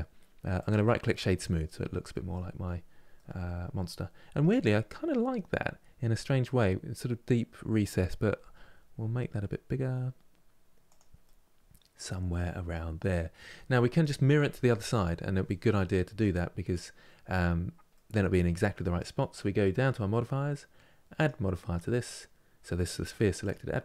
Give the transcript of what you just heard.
I'm going to right click Shade Smooth so it looks a bit more like my monster. And weirdly, I kind of like that in a strange way. It's sort of deep recess, but we'll make that a bit bigger. Somewhere around there. Now we can just mirror it to the other side, and it'll be a good idea to do that because then it'll be in exactly the right spot. So we go down to our modifiers, add modifier to this. So this is the sphere selected, add